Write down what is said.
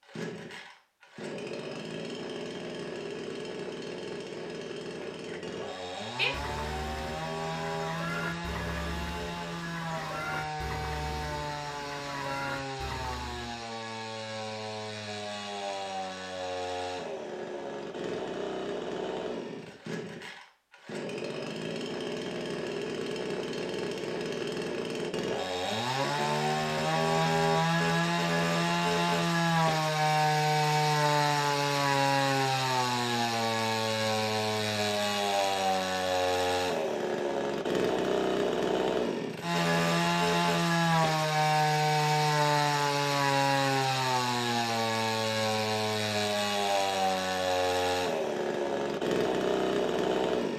(no speech)